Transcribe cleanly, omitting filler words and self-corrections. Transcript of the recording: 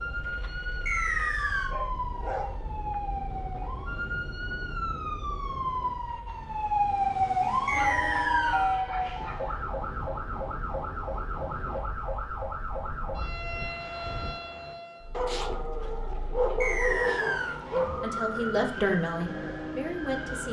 Until he left Durnmelling, Mary went to see